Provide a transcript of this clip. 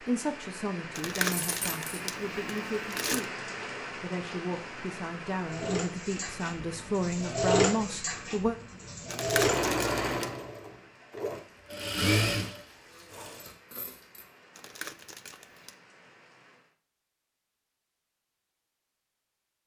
In such a solitude, Emma had fancied it would be easier to sleep, but as she walked beside Darren over the deep, soundless flooring of brown moss, the work...